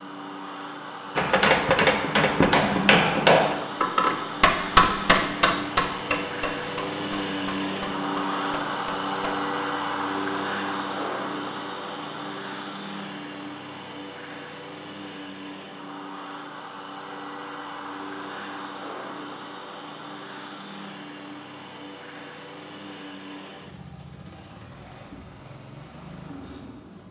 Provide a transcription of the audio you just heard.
(no speech)